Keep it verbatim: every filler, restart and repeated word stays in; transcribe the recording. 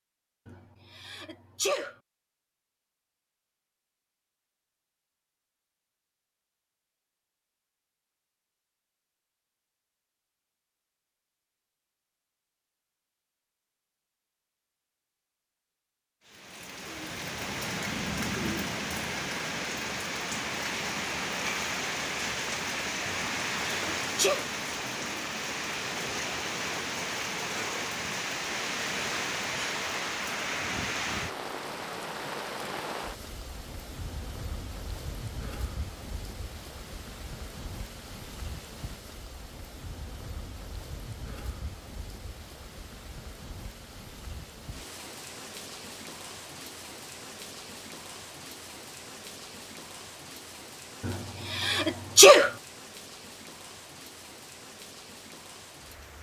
Chew! Chew! Chew!